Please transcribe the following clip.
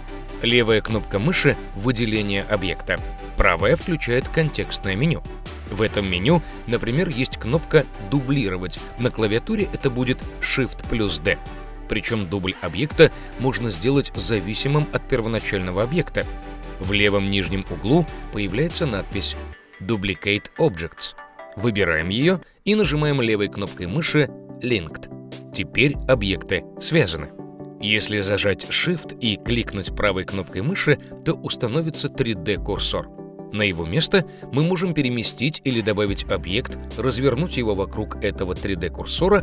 Левая кнопка мыши – выделение объекта. Правая включает контекстное меню. В этом меню, например, есть кнопка «Дублировать». На клавиатуре это будет Shift+D. Причем дубль объекта можно сделать зависимым от первоначального объекта. В левом нижнем углу появляется надпись Duplicate Objects. Выбираем ее и нажимаем левой кнопкой мыши Linked. Теперь объекты связаны. Если зажать Shift и кликнуть правой кнопкой мыши, то установится 3D-курсор. На его место мы можем переместить или добавить объект, развернуть его вокруг этого 3D-курсора